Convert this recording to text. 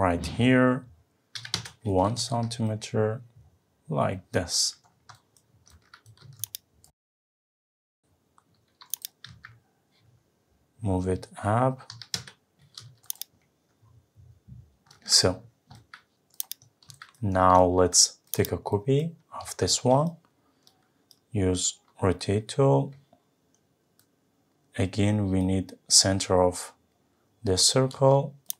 right here, 1 centimeter, like this. Move it up. So now let's take a copy of this one. Use rotate tool. Again, we need center of the circle.